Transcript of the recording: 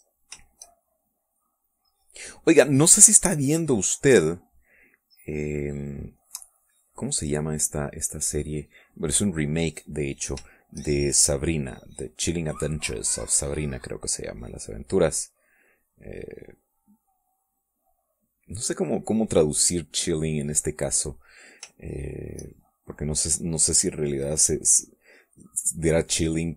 Oiga, no sé si está viendo usted, ¿cómo se llama esta serie? Bueno, es un remake, de hecho, de Sabrina, The Chilling Adventures of Sabrina, creo que se llama, las aventuras. No sé cómo traducir chilling en este caso, porque no sé si en realidad se dirá chilling